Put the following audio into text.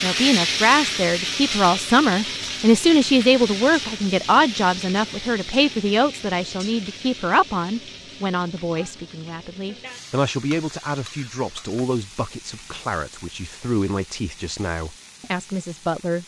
There'll be enough grass there to keep her all summer, and as soon as she is able to work, I can get odd jobs enough with her to pay for the oats that I shall need to keep her up on," went on the boy, speaking rapidly. "Then I shall be able to add a few drops to all those buckets of claret which you threw in my teeth just now?" asked Mrs. Butler,